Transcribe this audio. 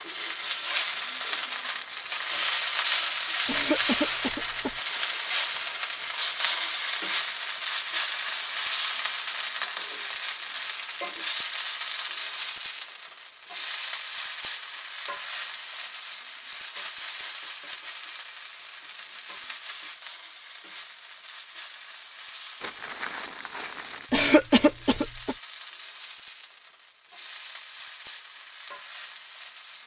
(no speech)